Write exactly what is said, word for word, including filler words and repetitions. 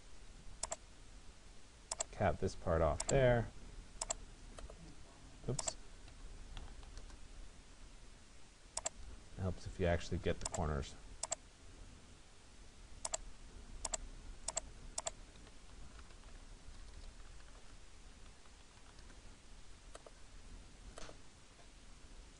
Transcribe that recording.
cap this part off there. Oops. It helps if you actually get the corners.